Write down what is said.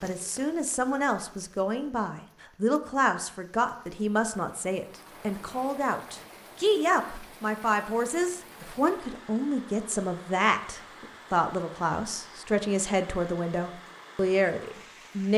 But as soon as someone else was going by, Little Klaus forgot that he must not say it, and called out, "Gee up, my 5 horses!" If one could only get some of that, thought Little Klaus, stretching his head toward the window. Familiarity.